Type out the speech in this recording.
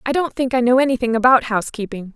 I don't think I know anything about housekeeping.